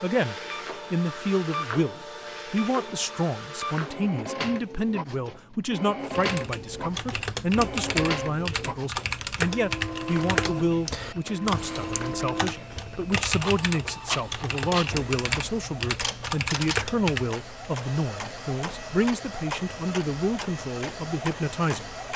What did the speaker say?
Again, in the field of will, we want the strong, spontaneous, independent will which is not frightened by discomfort and not discouraged by obstacles, and yet we want the will which is not stubborn and selfish, but which subordinates itself to the larger will of the social group and to the eternal will of the norm, brings the patient under the will control of the hypnotizer.